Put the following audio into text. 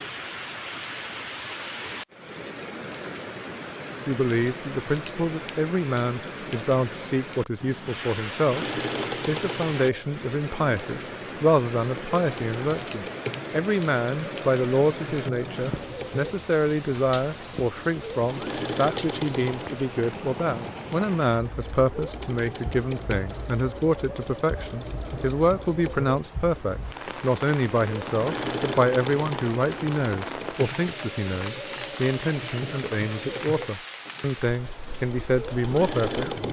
You believe that the principle that every man is bound to seek what is useful for himself is the foundation of impiety, rather than of piety and virtue. Every man, by the laws of his nature, necessarily desires or shrinks from that which he deems to be good or bad. When a man has purposed to make a given thing, and has brought it to perfection, his work will be pronounced perfect, not only by himself, but by everyone who rightly knows, or thinks that he knows, the intention and aim of its author. One thing can be said to be more perfect